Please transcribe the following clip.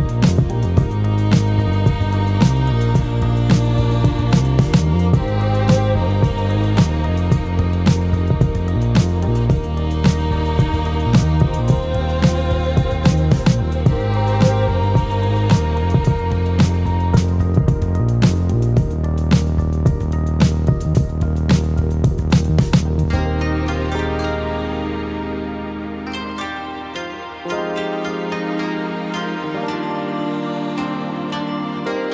(no speech)